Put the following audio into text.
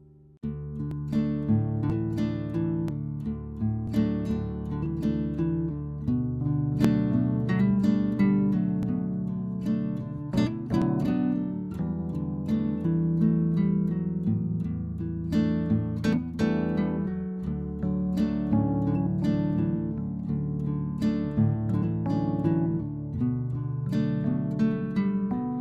(no speech)